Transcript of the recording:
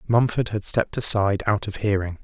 Mumford had stepped aside out of hearing.